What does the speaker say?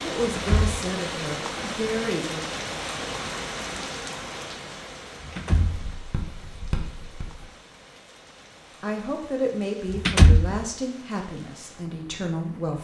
It was well said of her. Very good. I hope that it may be for your lasting happiness and eternal welfare.